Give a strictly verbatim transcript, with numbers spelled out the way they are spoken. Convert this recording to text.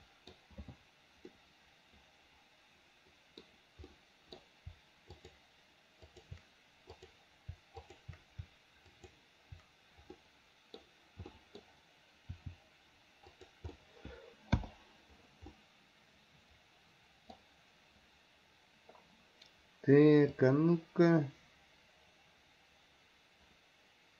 Так, а ну-ка.